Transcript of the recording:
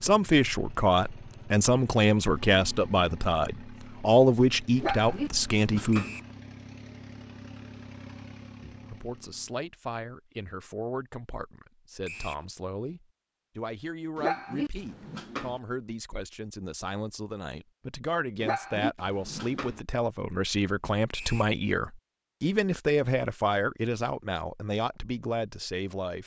Some fish were caught, and some clams were cast up by the tide, all of which eked out the scanty food. "Reports a slight fire in her forward compartment," said Tom slowly. "Do I hear you right? Repeat." Tom heard these questions in the silence of the night, but to guard against that I will sleep with the telephone receiver clamped to my ear. Even if they have had a fire, it is out now, and they ought to be glad to save life.